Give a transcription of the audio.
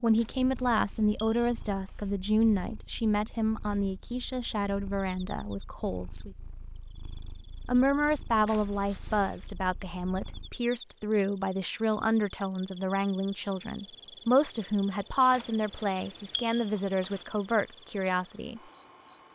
When he came at last in the odorous dusk of the June night, she met him on the acacia-shadowed veranda with cold, sweet. A murmurous babble of life buzzed about the hamlet, pierced through by the shrill undertones of the wrangling children, most of whom had paused in their play to scan the visitors with covert curiosity.